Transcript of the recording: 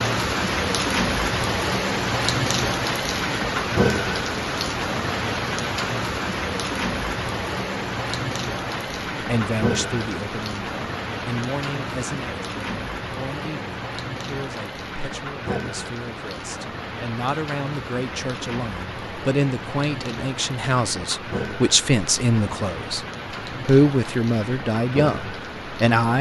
And vanished through the open window. In morning as in afternoon, or in evening, there was a perpetual atmosphere of rest, and not around the great church alone, but in the quaint and ancient houses which fence in the close. Who, with your mother, died young, and I,